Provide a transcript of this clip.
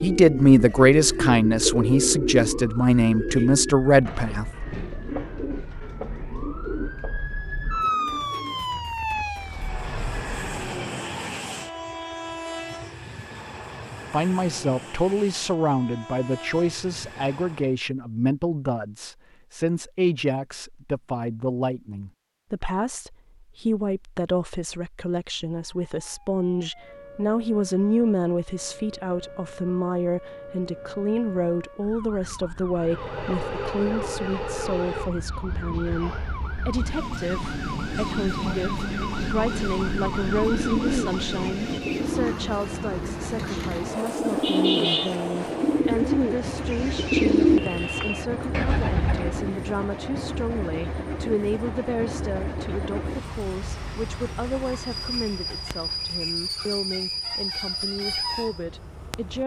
He did me the greatest kindness when he suggested my name to Mr. Redpath. Find myself totally surrounded by the choicest aggregation of mental duds since Ajax defied the lightning. The past? He wiped that off his recollection as with a sponge. Now he was a new man with his feet out of the mire and a clean road all the rest of the way, with a clean, sweet soul for his companion. A detective, echoed Edith, brightening like a rose in the sunshine. Sir Charles Dyke's sacrifice must not be made in vain, and the strange chain of events encircled the actors in the drama too strongly to enable the barrister to adopt the course which would otherwise have commended itself to him, filming in company with Corbett.